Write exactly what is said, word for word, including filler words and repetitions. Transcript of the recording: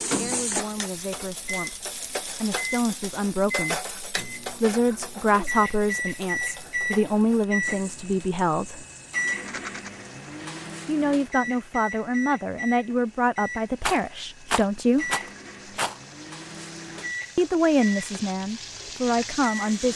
The air was warm with a vaporous warmth, and the stillness was unbroken. Lizards, grasshoppers, and ants were the only living things to be beheld. You know you've got no father or mother, and that you were brought up by the parish, don't you? Lead the way in, Missus Nan, for I come on business.